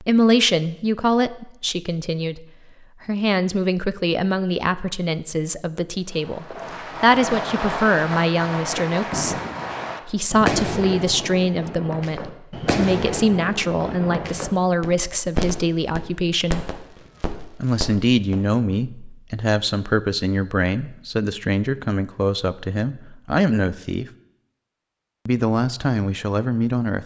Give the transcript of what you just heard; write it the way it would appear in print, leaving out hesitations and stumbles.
"Immolation, you call it?" she continued, her hands moving quickly among the appurtenances of the tea-table. "That is what you prefer, my young Mr. Noakes." He sought to flee the strain of the moment, to make it seem natural and like the smaller risks of his daily occupation. "Unless indeed you know me, and have some purpose in your brain," said the stranger, coming close up to him. "I am no thief. It will be the last time we shall ever meet on earth.